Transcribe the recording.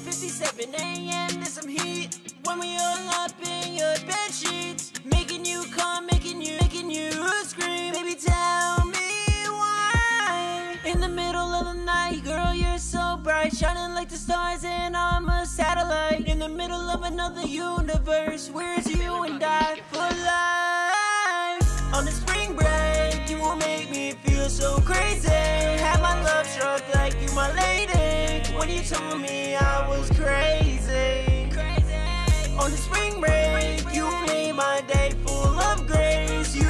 57 AM, there's some heat when we all up in your bed sheets, making you come, making you scream. Baby, tell me why. In the middle of the night, girl, you're so bright, shining like the stars and I'm a satellite. In the middle of another universe, where's you and I for life? On the spring break, you will make me feel so crazy. Have my love struck like you my lady, when you told me I was crazy. On the spring break, you made my day full of grace. You